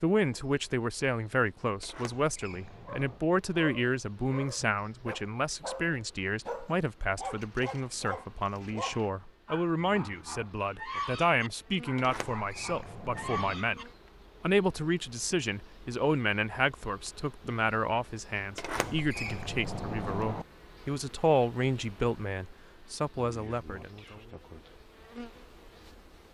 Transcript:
The wind, to which they were sailing very close, was westerly, and it bore to their ears a booming sound which in less experienced ears might have passed for the breaking of surf upon a lee shore. "I will remind you," said Blood, "that I am speaking not for myself, but for my men." Unable to reach a decision, his own men and Hagthorpe's took the matter off his hands, eager to give chase to Rivarol. He was a tall, rangy-built man, supple as a leopard, and with a